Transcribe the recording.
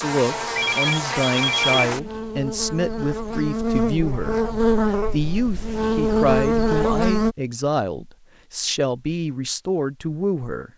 looked on his dying child, and smit with grief to view her. The youth, he cried, whom I exiled, shall be restored to woo her.